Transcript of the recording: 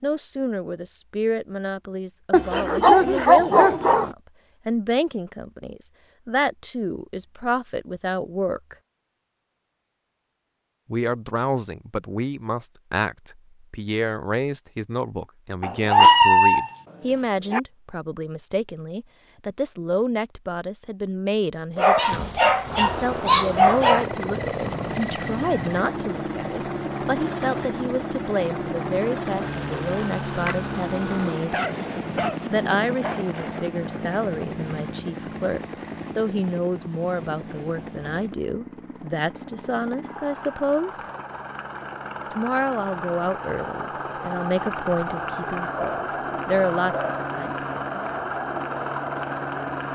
No sooner were the spirit monopolies abolished than the railways came up, and banking companies. That, too, is profit without work. We are drowsing, but we must act. Pierre raised his notebook and began to read. He imagined, probably mistakenly, that this low-necked bodice had been made on his account, and felt that he had no right to look at it, and tried not to look at it, but he felt that he was to blame for the very fact of the low-necked bodice having been made, that I receive a bigger salary than my chief clerk, though he knows more about the work than I do. That's dishonest, I suppose? Tomorrow I'll go out early, and I'll make a point of keeping cool. There are lots of